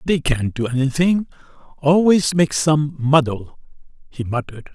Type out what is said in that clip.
They can't do anything. Always make some muddle, he muttered.